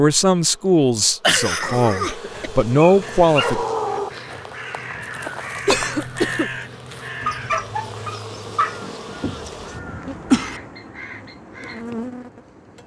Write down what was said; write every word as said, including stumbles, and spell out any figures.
There were some schools, so-called, but no qualification.